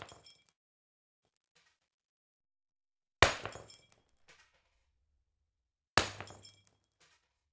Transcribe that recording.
(no speech)